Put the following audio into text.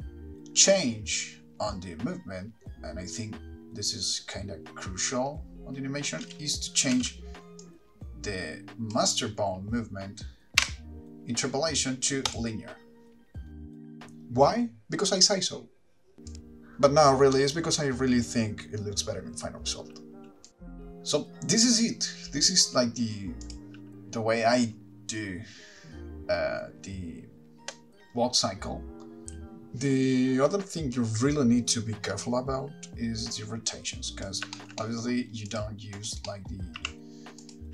change on the movement, and I think this is kind of crucial on the animation, is to change the master bone movement interpolation to linear. Why? Because I say so. But no, really, it's because I really think it looks better in the final result. So this is it. This is like the way I do the walk cycle. The other thing you really need to be careful about is the rotations, because obviously you don't use like the